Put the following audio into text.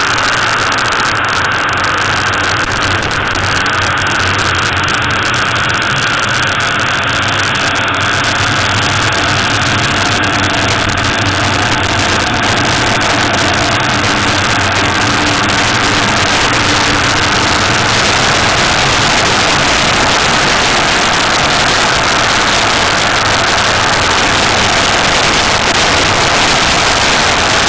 (no speech)